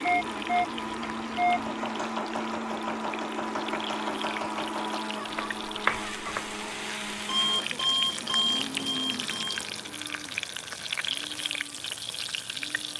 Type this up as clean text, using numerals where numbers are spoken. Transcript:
(no speech)